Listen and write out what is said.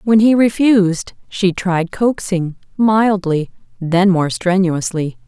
When he refused, she tried coaxing, mildly, then more strenuously.